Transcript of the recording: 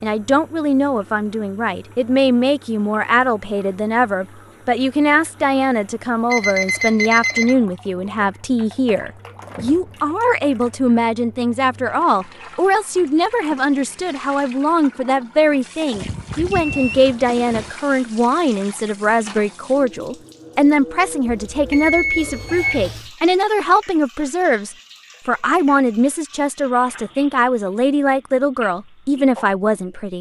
and I don't really know if I'm doing right. It may make you more addlepated than ever, but you can ask Diana to come over and spend the afternoon with you and have tea here. You are able to imagine things after all, or else you'd never have understood how I've longed for that very thing. You went and gave Diana currant wine instead of raspberry cordial, and then pressing her to take another piece of fruitcake and another helping of preserves. For I wanted Mrs. Chester Ross to think I was a ladylike little girl, even if I wasn't pretty.